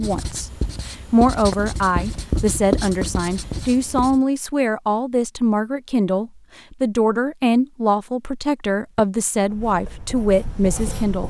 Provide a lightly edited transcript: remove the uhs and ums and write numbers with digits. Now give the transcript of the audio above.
once. Moreover, I, the said undersigned, do solemnly swear all this to Margaret Kendall, the daughter and lawful protector of the said wife, to wit, Mrs. Kendall.